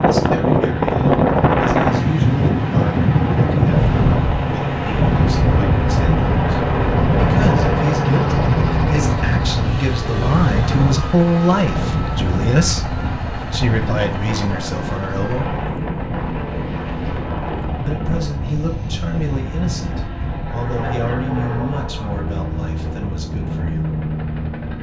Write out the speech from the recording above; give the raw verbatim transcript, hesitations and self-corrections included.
the secondary area is as usual are looking at Ewok's Vikings endpoints. Because if he's guilty, his action gives the lie to his whole life, Julius, she replied, raising herself on her elbow. But at present he looked charmingly innocent, although he already knew much more about life than was good for him.